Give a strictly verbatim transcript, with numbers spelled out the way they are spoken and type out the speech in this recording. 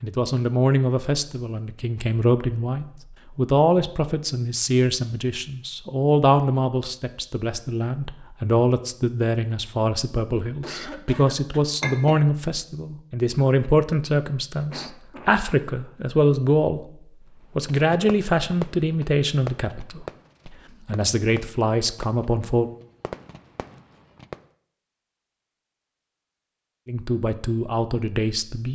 And it was on the morning of a festival, and the king came robed in white, with all his prophets and his seers and magicians, all down the marble steps to bless the land, and all that stood therein as far as the purple hills, because it was the morning of festival. In this more important circumstance, Africa, as well as Gaul, was gradually fashioned to the imitation of the capital. And as the great flies come upon four, two by two out of the days to be,